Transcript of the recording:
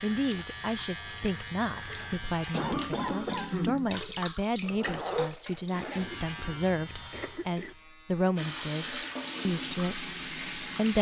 "Indeed, I should think not," replied Monte Cristo. "Dormice are bad neighbors for us who do not eat them preserved, as the Romans did, used to it." And then M.